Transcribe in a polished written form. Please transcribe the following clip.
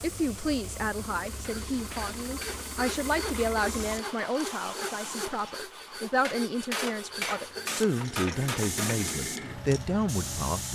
"If you please, Adelheid," said he haughtily, "I should like to be allowed to manage my own child as I see proper, without any interference from others." Soon, to Dante's amazement, their downward path